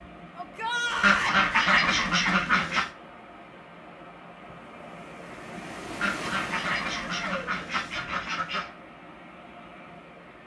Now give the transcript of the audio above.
Oh, God!